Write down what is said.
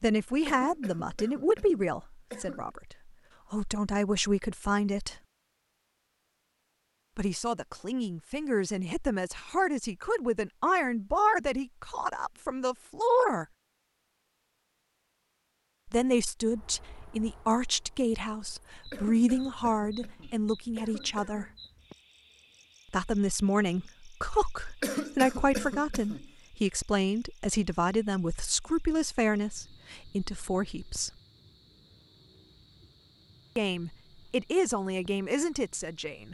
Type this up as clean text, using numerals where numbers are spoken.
Then if we had the mutton, it would be real, said Robert. Oh, don't I wish we could find it. But he saw the clinging fingers and hit them as hard as he could with an iron bar that he caught up from the floor. Then they stood in the arched gatehouse, breathing hard and looking at each other. Got them this morning. Cook! And I'd quite forgotten, he explained as he divided them with scrupulous fairness into 4 heaps. Game. It is only a game, isn't it? Said Jane.